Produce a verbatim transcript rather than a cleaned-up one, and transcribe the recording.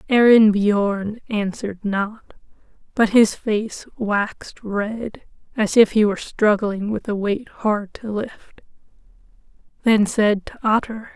Arinbjorn answered not, but his face waxed red, as if he were struggling with a weight hard to lift. Then said to Otter,